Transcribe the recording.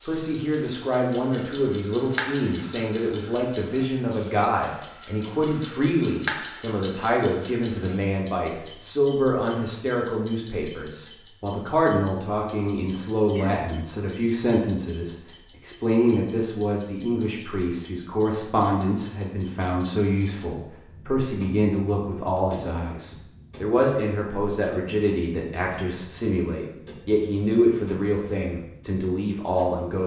Felicity here described one or two of these little scenes, saying that it was like the vision of a god, and he quoted freely some of the titles given to the man by sober, unhysterical newspapers, while the cardinal, talking in slow Latin, said a few sentences explaining that this was the English priest whose correspondence had been found so useful. Percy began to look with all his eyes. There was in her pose that rigidity that actors simulate, yet he knew it for the real thing, to leave all and go